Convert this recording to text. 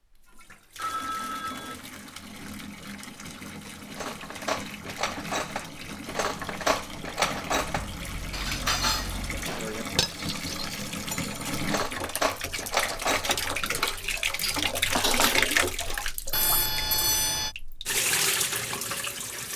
(no speech)